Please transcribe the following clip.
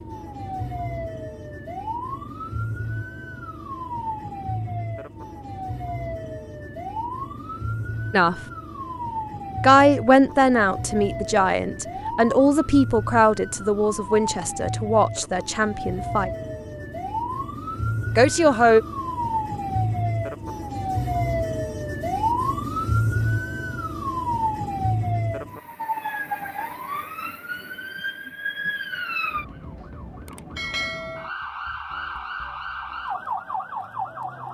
Enough. Guy went then out to meet the giant, and all the people crowded to the walls of Winchester to watch their champion fight. Go to your home.